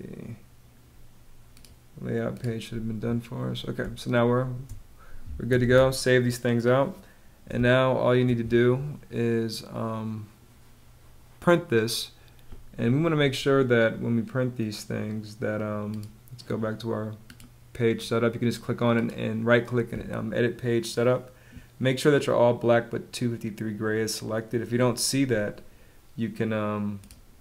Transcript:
The layout page should have been done for us. Okay, so now we're good to go. Save these things out, and now all you need to do is print this. And we want to make sure that when we print these things that let's go back to our page setup. You can just click on it and right click and edit page setup. Make sure that you're all black but 253 gray is selected. If you don't see that, you can